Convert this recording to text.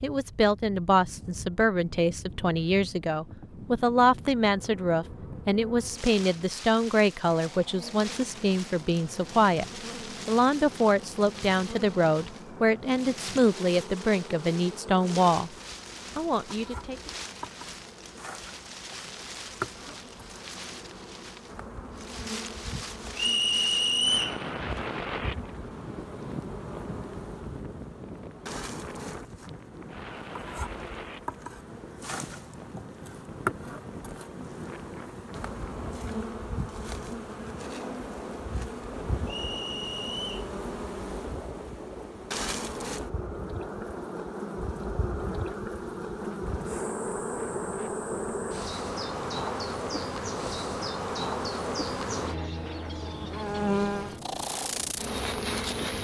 It was built in the Boston suburban taste of 20 years ago, with a lofty mansard roof, and it was painted the stone gray color which was once esteemed for being so quiet. The lawn before it sloped down to the road, where it ended smoothly at the brink of a neat stone wall. I want you to take it.